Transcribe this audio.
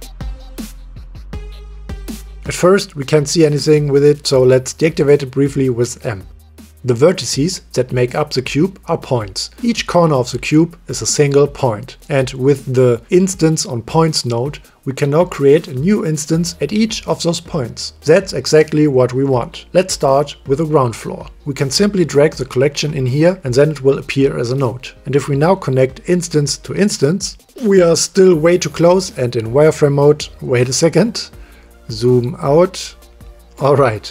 At first we can't see anything with it, so let's deactivate it briefly with M. The vertices that make up the cube are points. Each corner of the cube is a single point. And with the instance on points node, we can now create a new instance at each of those points. That's exactly what we want. Let's start with the ground floor. We can simply drag the collection in here and then it will appear as a node. And if we now connect instance to instance, we are still way too close and in wireframe mode, wait a second, zoom out. Alright,